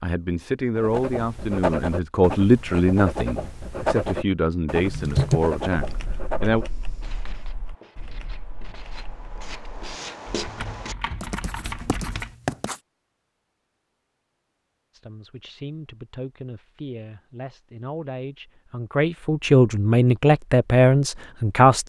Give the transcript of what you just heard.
I had been sitting there all the afternoon and had caught literally nothing, except a few dozen dace and a score of jack. And which seemed to betoken of fear lest in old age ungrateful children may neglect their parents and cast